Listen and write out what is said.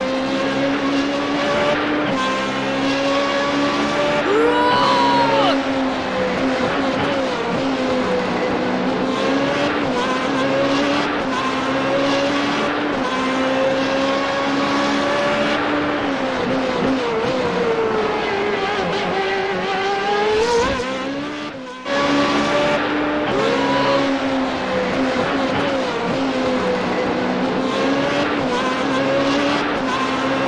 (no speech)